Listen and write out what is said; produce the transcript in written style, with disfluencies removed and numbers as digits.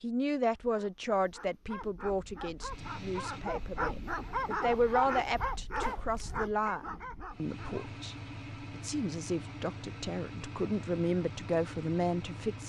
He knew that was a charge that people brought against newspapermen, that they were rather apt to cross the line. In the port, it seems as if Dr. Tarrant couldn't remember to go for the man to fix